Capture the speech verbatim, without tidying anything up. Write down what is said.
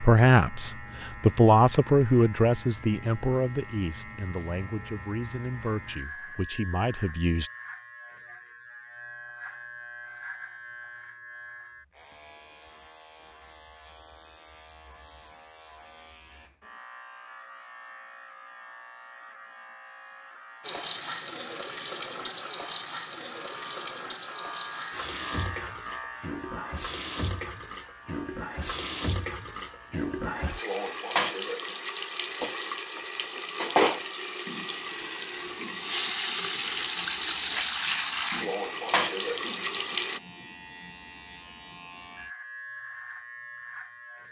Perhaps the philosopher who addresses the Emperor of the East in the language of reason and virtue, which he might have used